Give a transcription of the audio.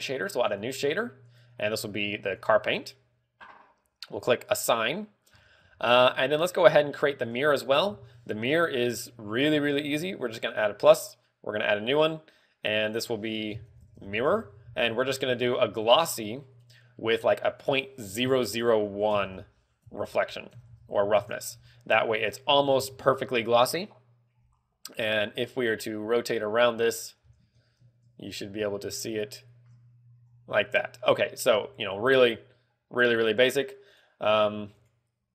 shader, so we'll add a new shader, and this will be the car paint. We'll click Assign, and then let's go ahead and create the mirror as well. The mirror is really, really easy. We're just going to add a plus. We're going to add a new one, and this will be mirror, and we're just going to do a glossy with like a 0.001 reflection or roughness. That way it's almost perfectly glossy. And if we are to rotate around this, you should be able to see it like that. Okay, so, you know, really, really, really basic.